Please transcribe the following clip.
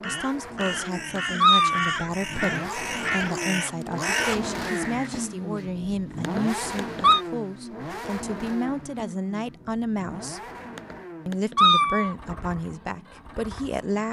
As Tom's clothes had suffered much in the battered pudding and the inside altercation, His Majesty ordered him a new suit of clothes and to be mounted as a knight on a mouse, and lifting the burden upon his back. But he at last